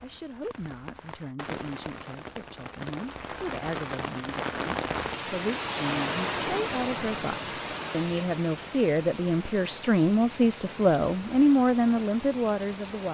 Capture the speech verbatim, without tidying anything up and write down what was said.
I should hope not, returned the ancient toast of Cheltenham, with aggravating indifference. The leak stream straight out of her thoughts. Then need have no fear that the impure stream will cease to flow, any more than the limpid waters of the wild.